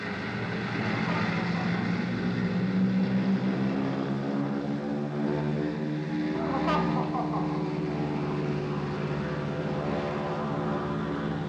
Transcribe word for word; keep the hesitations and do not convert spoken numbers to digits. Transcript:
(no speech)